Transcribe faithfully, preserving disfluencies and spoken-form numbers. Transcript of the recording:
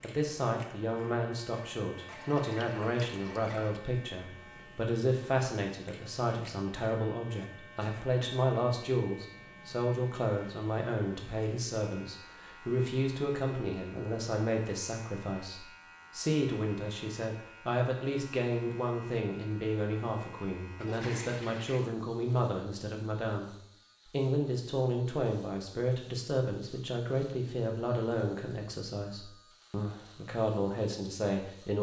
At this sight the young man stopped short, not in admiration of Raphael's picture, but as if fascinated at the sight of some terrible object. I have pledged my last jewels, sold your clothes and my own to pay his servants, who refused to accompany him unless I made this sacrifice. "See, De Winter," she said, "I have at least gained one thing in being only half a queen, and that is that my children call me mother instead of madame. England is torn in twain by a spirit of disturbance which I greatly fear blood alone can exorcise." The cardinal hastened to say, in